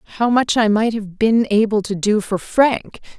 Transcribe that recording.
How much I might have been able to do for Frank